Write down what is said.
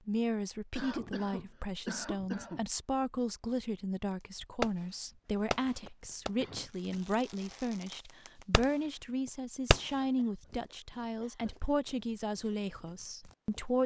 Mirrors repeated the light of precious stones, and sparkles glittered in the darkest corners. There were attics, richly and brightly furnished, burnished recesses shining with Dutch tiles, and Portuguese azulejos. Toward